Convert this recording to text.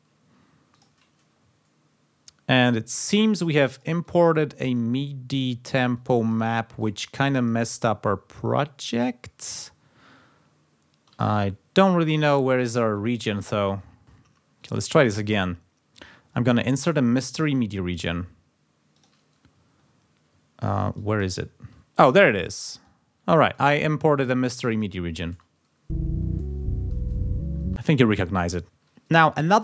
And it seems we have imported a MIDI tempo map, which kind of messed up our project. I don't really know where is our region though. Okay, let's try this again. I'm going to insert a mystery MIDI region. Where is it? Oh, there it is. All right, I imported a mystery MIDI region. I think you recognize it. Now, another